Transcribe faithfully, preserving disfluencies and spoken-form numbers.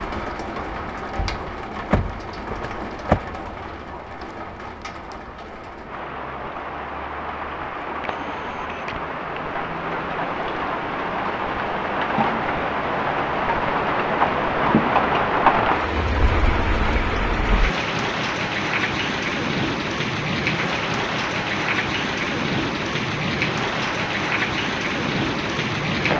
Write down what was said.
(no speech)